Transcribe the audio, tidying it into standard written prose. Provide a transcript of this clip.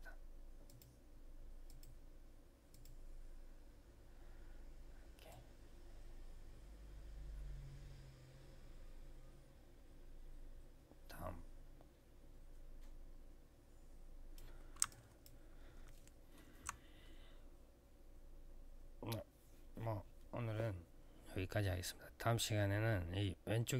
오늘은 여기까지 하겠습니다. 다음 시간에는 이 왼쪽